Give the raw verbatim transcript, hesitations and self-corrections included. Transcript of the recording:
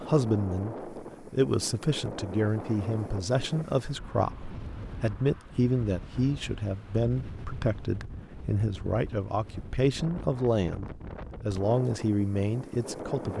husbandman, it was sufficient to guarantee him possession of his crop. Admit even that he should have been protected in his right of occupation of land as long as he remained its cultivator.